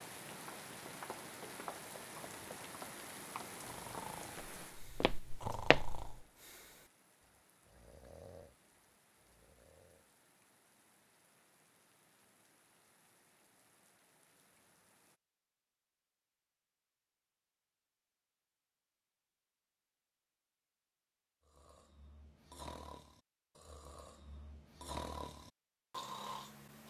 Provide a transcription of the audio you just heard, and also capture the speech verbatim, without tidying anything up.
(no speech)